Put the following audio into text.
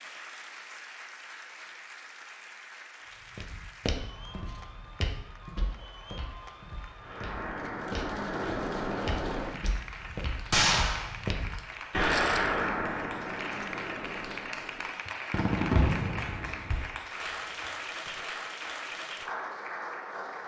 (no speech)